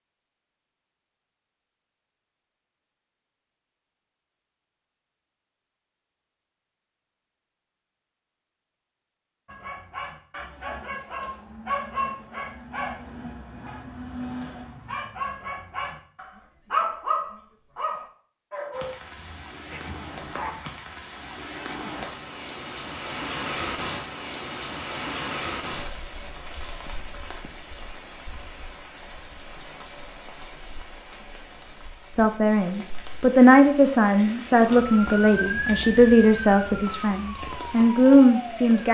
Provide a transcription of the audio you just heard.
Self therein. But the Knight of the Sun sat looking at the lady, as she busied herself with his friend, and gloom seemed